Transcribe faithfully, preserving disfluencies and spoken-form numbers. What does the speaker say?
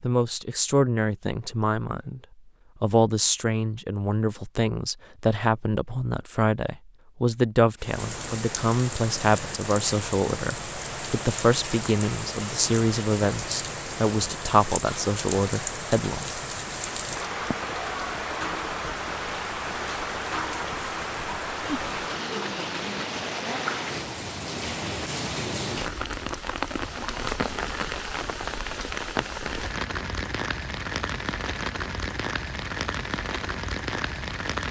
The most extraordinary thing, to my mind, of all the strange and wonderful things that happened upon that Friday, was the dovetailing of the commonplace habits of our social order with the first beginnings of the series of events that was to topple that social order headlong.